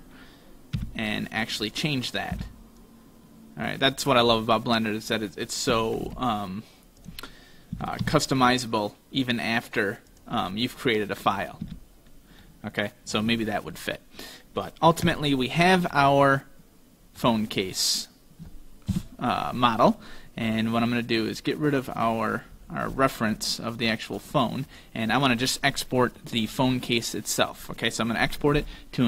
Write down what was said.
and actually change that. Alright, that's what I love about Blender, is that it's so customizable even after you've created a file. Okay, so maybe that would fit. But ultimately we have our phone case model, and what I'm going to do is get rid of our reference of the actual phone, and I want to just export the phone case itself. Okay, so I'm going to export it to